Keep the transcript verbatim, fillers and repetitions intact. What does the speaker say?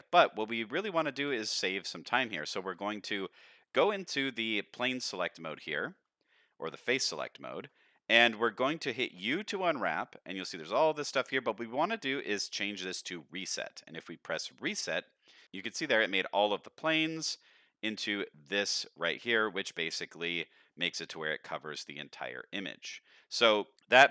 But what we really want to do is save some time here. So we're going to go into the plane select mode here, or the face select mode, and we're going to hit U to unwrap, and you'll see there's all this stuff here, but what we want to do is change this to reset. And if we press reset, you can see there it made all of the planes into this right here, which basically makes it to where it covers the entire image. So that